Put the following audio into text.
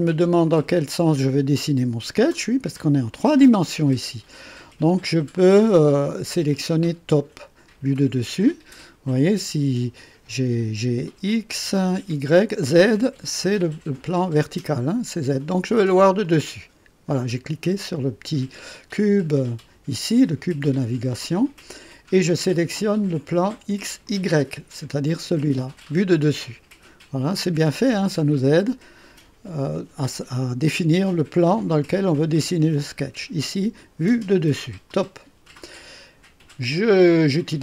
Je me demande dans quel sens je vais dessiner mon sketch, oui, parce qu'on est en 3 dimensions ici. Donc je peux sélectionner top, vue de dessus. Vous voyez, si j'ai X, Y, Z, c'est le plan vertical, hein, c'est Z. Donc je vais le voir de dessus. Voilà, j'ai cliqué sur le petit cube ici, le cube de navigation, et je sélectionne le plan X, Y, c'est-à-dire celui-là, vue de dessus. Voilà, c'est bien fait, hein, ça nous aide à définir le plan dans lequel on veut dessiner le sketch. Ici, vue de dessus, top. J'utilise